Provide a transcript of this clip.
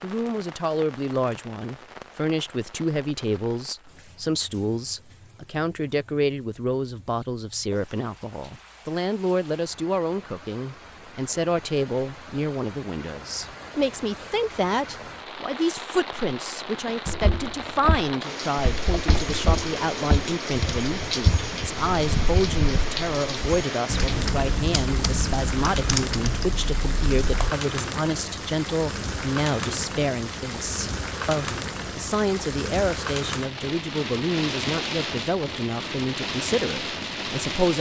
The room was a tolerably large one, furnished with 2 heavy tables, some stools, a counter decorated with rows of bottles of syrup and alcohol. The landlord let us do our own cooking and set our table near one of the windows. Makes me think that... Why, these footprints, which I expected to find, he cried, pointing to the sharply outlined imprint of a meat boot. His eyes, bulging with terror, avoided us, while his right hand, with a spasmodic movement, twitched at the beard that covered his honest, gentle, and now despairing face. The science of the aerostation of dirigible balloons is not yet developed enough for me to consider it. I suppose